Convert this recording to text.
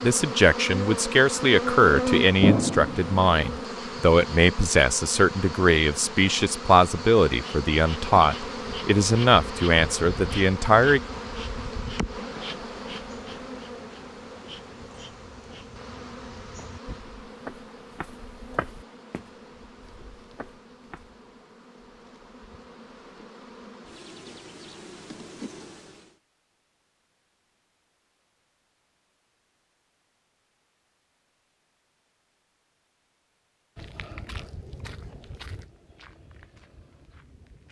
This objection would scarcely occur to any instructed mind, though it may possess a certain degree of specious plausibility for the untaught. It is enough to answer that the entire